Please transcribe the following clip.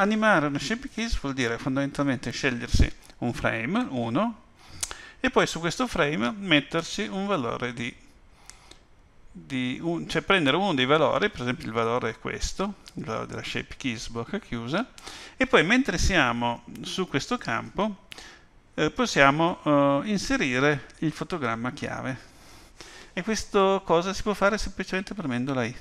animare una shape keys vuol dire fondamentalmente scegliersi un frame, 1, e poi su questo frame mettersi un valore cioè prendere uno dei valori, per esempio il valore è questo, il valore della shape keys blocca chiusa, e poi mentre siamo su questo campo possiamo inserire il fotogramma chiave, e questa cosa si può fare semplicemente premendo la I.